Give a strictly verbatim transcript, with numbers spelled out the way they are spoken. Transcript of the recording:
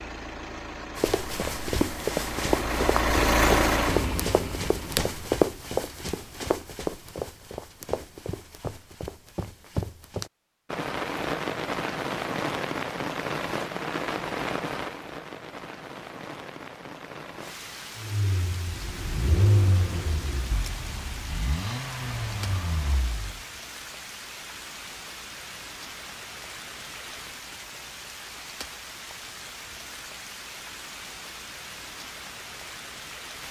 (no speech)